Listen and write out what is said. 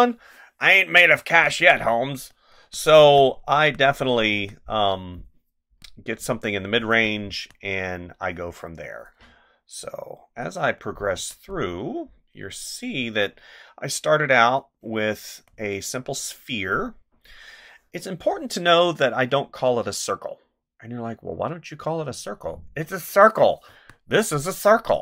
I ain't made of cash yet, Holmes. So I definitely get something in the mid-range, and I go from there. So as I progress through, you see that I started out with a simple sphere. It's important to know that I don't call it a circle. And you're like, well, why don't you call it a circle? It's a circle. This is a circle.